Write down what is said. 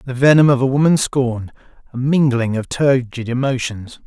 the venom of a woman scorned, a mingling of turgid emotions.